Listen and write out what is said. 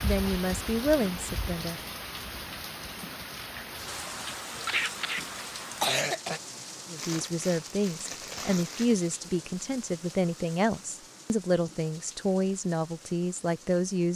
Then you must be willing, said Brenda. These reserved things, and refuses to be contented with anything else. Of little things, toys, novelties like those used